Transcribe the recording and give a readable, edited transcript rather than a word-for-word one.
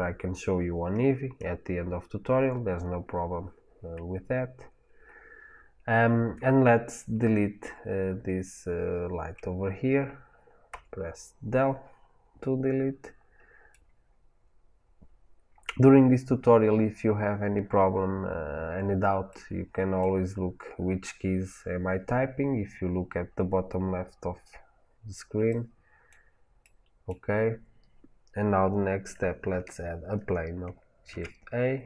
I can show you on Eevee at the end of tutorial. There's no problem with that. And let's delete this light over here. Press del to delete. During this tutorial, if you have any problem, any doubt, you can always look which keys am I typing. If you look at the bottom left of the screen. Okay, and now the next step, let's add a plane. Shift A,